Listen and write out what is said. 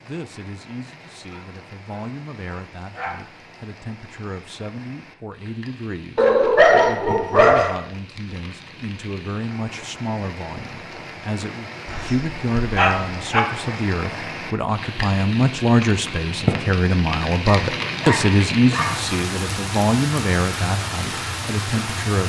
this, it is easy to see that if a volume of air at that height had a temperature of 70 or 80 degrees, it would be very hot when condensed into a very much smaller volume, as a cubic yard of air on the surface of the Earth would occupy a much larger space if carried a mile above it. Thus, it is easy to see that if the volume of air at that height had a temperature of